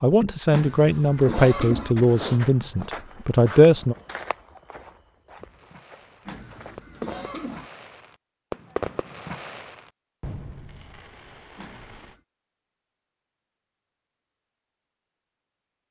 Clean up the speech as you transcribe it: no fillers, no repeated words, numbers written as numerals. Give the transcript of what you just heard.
I want to send a great number of papers to Lord St. Vincent, but I durst not.